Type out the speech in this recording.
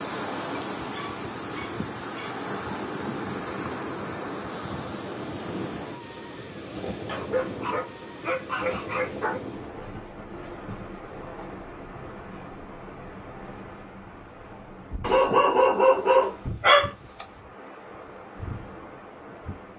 (no speech)